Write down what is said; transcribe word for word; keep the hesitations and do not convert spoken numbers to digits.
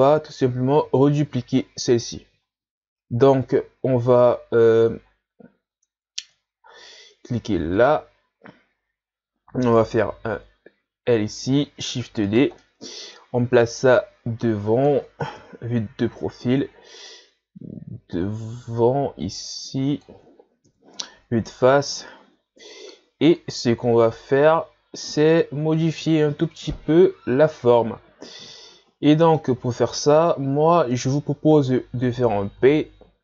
va tout simplement redupliquer celle-ci. Donc on va euh, cliquer là, on va faire un L ici, Shift D, on place ça devant, vue de profil, devant ici, vue de face, et ce qu'on va faire, c'est modifier un tout petit peu la forme. Et donc pour faire ça, moi je vous propose de faire un P